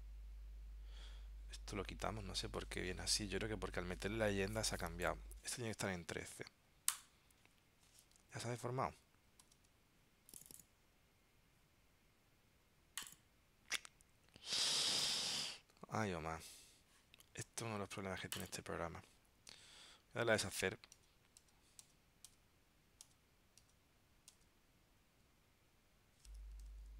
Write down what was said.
Esto lo quitamos, no sé por qué viene así. Yo creo que porque al meterle la leyenda se ha cambiado. Esto tiene que estar en 13. ¿Ya se ha deformado? Ay, Omar. Esto es uno de los problemas que tiene este programa. Voy a darle a deshacer.